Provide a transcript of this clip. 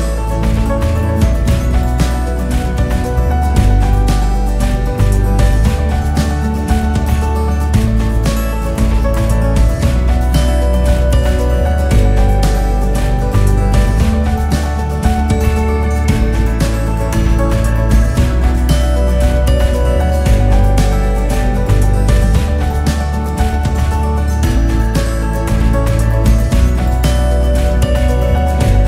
(no speech)